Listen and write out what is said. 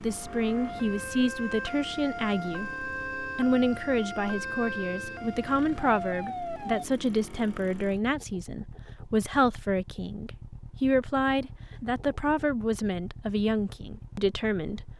This spring, he was seized with a tertian ague, and when encouraged by his courtiers with the common proverb that such a distemper during that season was health for a king, he replied that the proverb was meant of a young king, determined,